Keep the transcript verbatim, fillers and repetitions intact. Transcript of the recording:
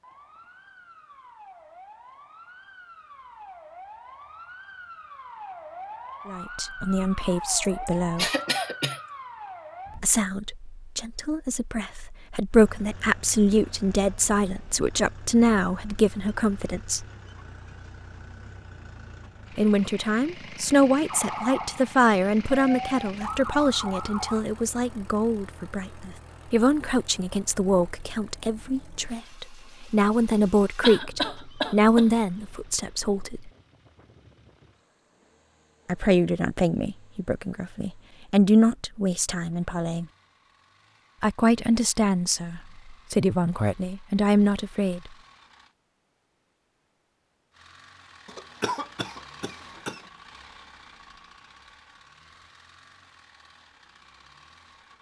Light on the unpaved street below. A sound, gentle as a breath, had broken that absolute and dead silence which up to now had given her confidence. In wintertime, Snow White set light to the fire and put on the kettle after polishing it until it was like gold for brightness. Yvonne, crouching against the wall, could count every tread. Now and then a board creaked. Now and then the footsteps halted. "I pray you do not thank me," he broke in gruffly, "and do not waste time in parleying." "I quite understand, sir," said Yvonne quietly, "and I am not afraid."